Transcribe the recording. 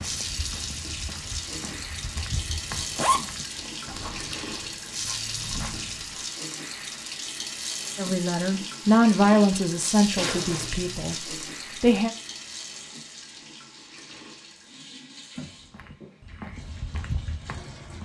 Every letter. Nonviolence is essential to these people. They have...